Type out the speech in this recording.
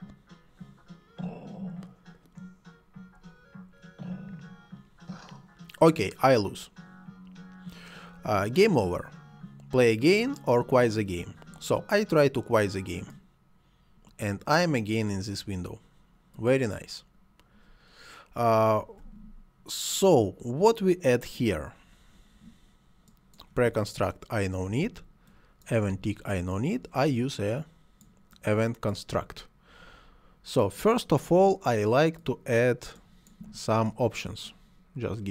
Okay, I lose. Game over. Play again or quit the game. So I try to quit the game. And I am again in this window. Very nice. So what we add here? Pre-construct I no need. Event tick I no need. I use a event construct. So first of all, I like to add some options. Just give